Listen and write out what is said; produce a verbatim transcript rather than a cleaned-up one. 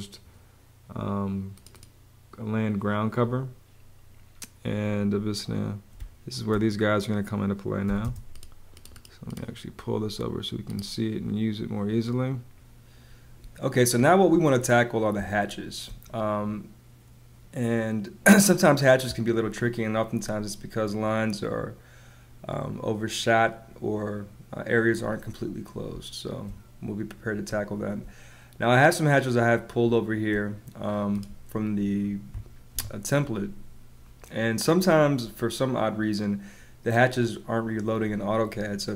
um, land ground cover. And I'm just gonna, this is where these guys are going to come into play now. So let me actually pull this over so we can see it and use it more easily. Okay, so now what we want to tackle are the hatches. Um, and sometimes hatches can be a little tricky, and oftentimes it's because lines are um, overshot or uh, areas aren't completely closed. So we'll be prepared to tackle that. Now I have some hatches I have pulled over here um, from the uh, template. And sometimes, for some odd reason, the hatches aren't reloading in AutoCAD. So